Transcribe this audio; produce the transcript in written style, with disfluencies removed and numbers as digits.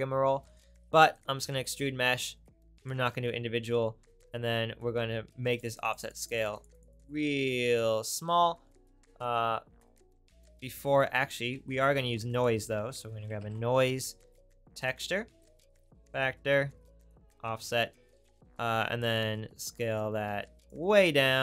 rigmarole. But I'm just going to extrude mesh. We're not going to do individual. And then we're going to make this offset scale real small. Before, actually, we are going to use noise though. So we're going to grab a noise texture, factor, offset, and then scale that way down.